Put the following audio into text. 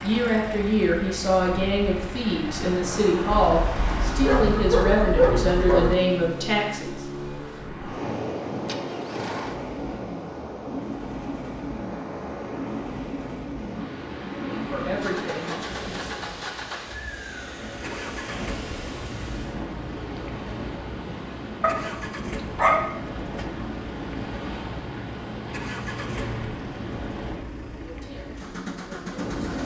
Year after year he saw a gang of thieves in the city hall stealing his revenues under the name of taxes. For everything.